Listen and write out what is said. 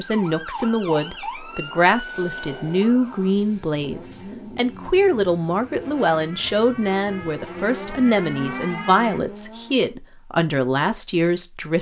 and nooks in the wood the grass lifted new green blades, and queer little Margaret Llewellen showed Nan where the first anemones and violets hid under last year's drifting snow.